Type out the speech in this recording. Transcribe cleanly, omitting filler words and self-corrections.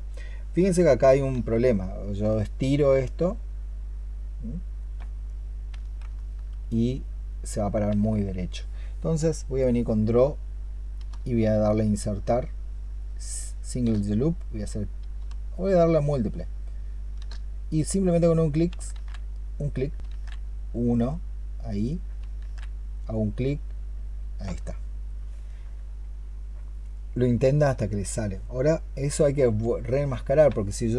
Fíjense que acá hay un problema. Yo estiro esto y se va a parar muy derecho. Entonces voy a venir con Draw y voy a darle a insertar single the loop. Voy a darle a múltiple y simplemente con un clic, uno ahí, hago un clic, ahí está. Lo intenta hasta que le sale. Ahora eso hay que reenmascarar, porque si yo